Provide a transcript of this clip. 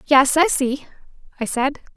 "Yes, I see," I said.